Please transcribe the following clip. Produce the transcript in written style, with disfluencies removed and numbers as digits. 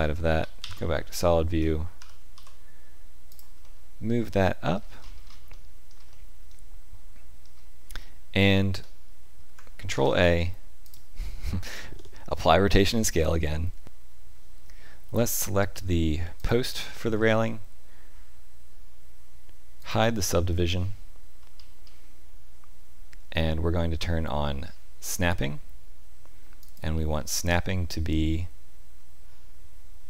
of that, go back to solid view, move that up, and Control A, apply rotation and scale again. Let's select the post for the railing, hide the subdivision, and we're going to turn on snapping, and we want snapping to be